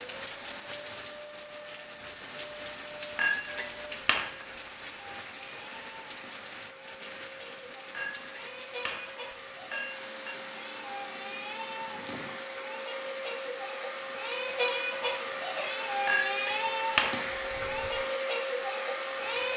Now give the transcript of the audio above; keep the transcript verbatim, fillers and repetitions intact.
(no speech)